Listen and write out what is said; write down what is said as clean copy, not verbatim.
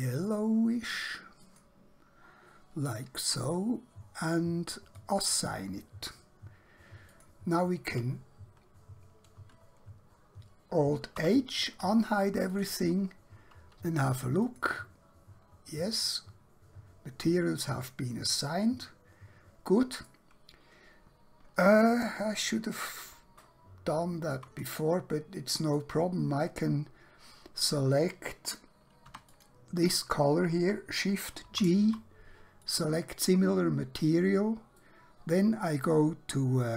yellowish, like so, and assign it. Now we can Alt-H, unhide everything, and have a look. Yes, materials have been assigned. Good. I should have done that before, but it's no problem. I can select this color here, Shift G, select similar material. Then I go to